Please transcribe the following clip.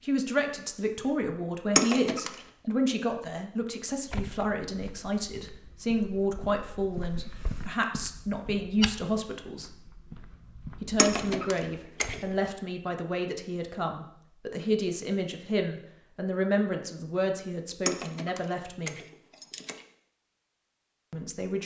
She was directed to the Victoria ward where he is, and when she got there looked excessively flurried and excited, seeing the ward quite full and perhaps not being used to hospitals. He turned from the grave and left me by the way that he had come, but the hideous image of him and the remembrance of the words he had spoken never left me. They